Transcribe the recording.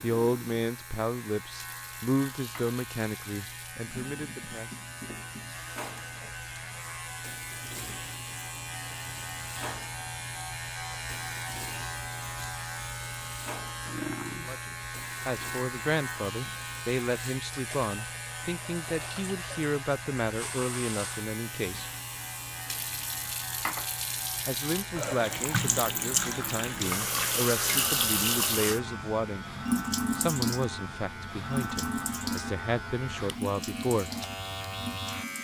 The old man's pallid lips moved as though mechanically, and permitted the passage. As for the grandfather, they let him sleep on, thinking that he would hear about the matter early enough in any case. As Lint was lacking, the doctor, for the time being, arrested the bleeding with layers of wadding. Someone was, in fact, behind him, as there had been a short while before.